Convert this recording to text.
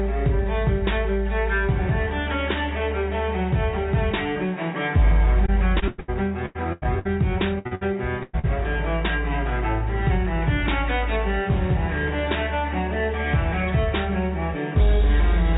(no speech)